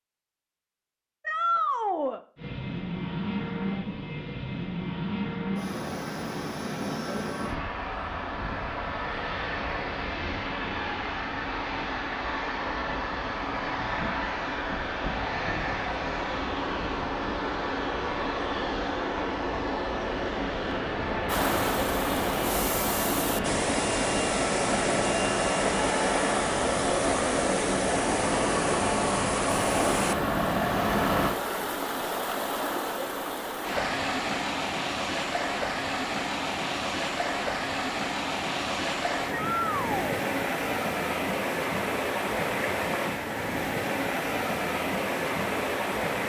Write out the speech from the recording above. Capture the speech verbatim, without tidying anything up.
No!